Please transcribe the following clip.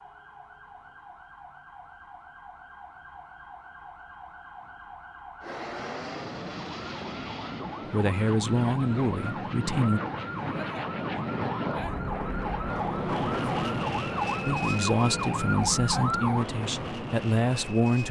where the hair is long and woolly, retaining exhausted from incessant irritation, at last worn to